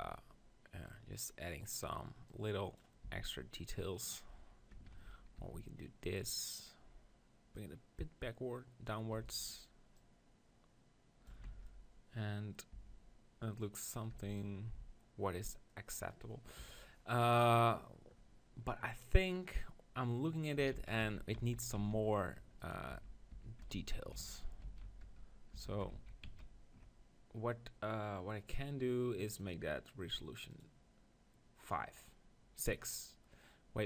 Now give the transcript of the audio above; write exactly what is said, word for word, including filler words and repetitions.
uh, yeah, just adding some little extra details. Or we can do this, bring it a bit backward, downwards, and it looks something what is acceptable. Uh, but I think I'm looking at it and it needs some more uh, details. So what uh, what I can do is make that resolution five, six.